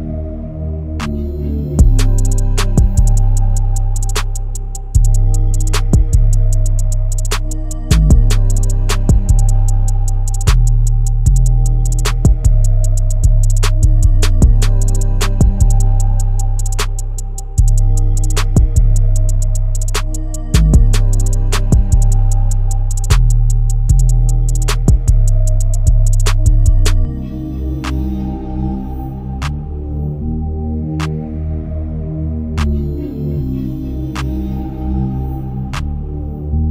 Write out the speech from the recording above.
(no speech)